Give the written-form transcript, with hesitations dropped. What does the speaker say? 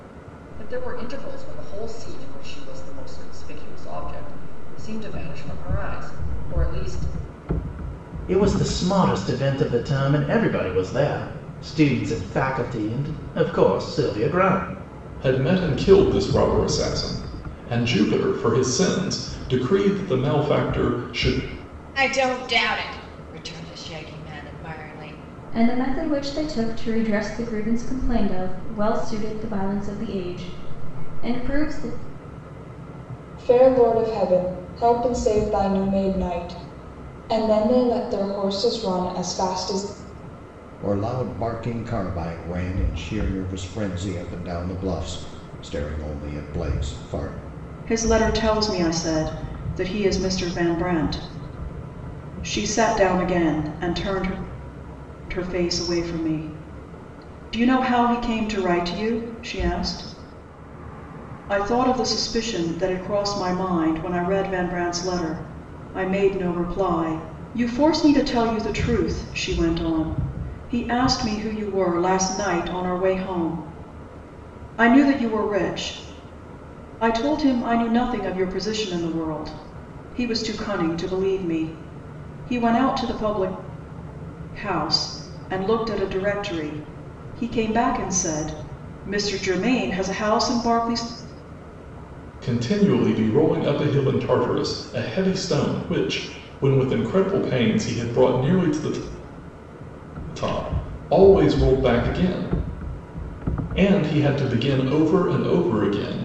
But there were intervals when the whole scene in which she was the most conspicuous object seemed to vanish from her eyes, or at least... It was the smartest event of the term, and everybody was there. Students and faculty, and, of course, Sylvia Grant. Had met and killed this robber assassin, and Jupiter, for his sins, decreed that the malefactor should... I don't doubt it, returned the shaggy man admiringly. And the method which they took to redress the grievance complained of well suited the violence of the age, and proves that... Fair Lord of Heaven, help and save thy new-made knight. And then they let their horses run as fast as... Or loud barking carbine ran in sheer nervous frenzy up and down the bluffs, staring only at Blake's fart. His letter tells me, I said, that he is Mr. Van Brandt. She sat down again and turned her face away from me. Do you know how he came to write to you? She asked. I thought of the suspicion that had crossed my mind when I read Van Brandt's letter. I made no reply. You forced me to tell you the truth, she went on. He asked me who you were last night on our way home. I knew that you were rich. I told him I knew nothing of your position in the world. He was too cunning to believe me. He went out to the public house and looked at a directory. He came back and said, Mr. Germain has a house in Berkeley's... Continually be rolling up a hill in Tartarus a heavy stone which, when with incredible pains he had brought nearly to the top, always rolled back again. And he had to begin over and over again